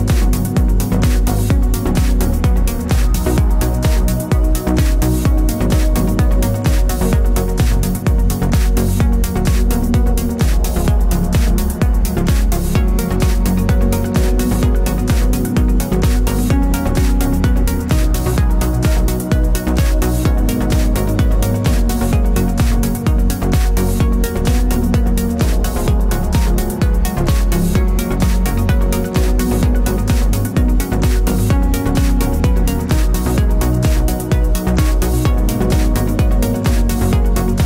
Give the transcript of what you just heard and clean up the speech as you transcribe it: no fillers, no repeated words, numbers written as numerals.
(no speech)